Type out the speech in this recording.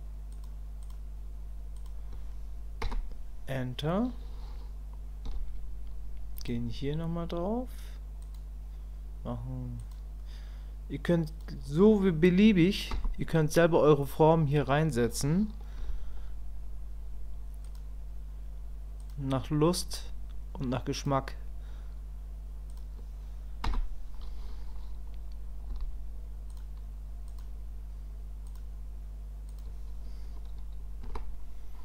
Enter. Gehen hier nochmal drauf. Machen. Ihr könnt so wie beliebig, ihr könnt selber eure Formen hier reinsetzen. Nach Lust und nach Geschmack.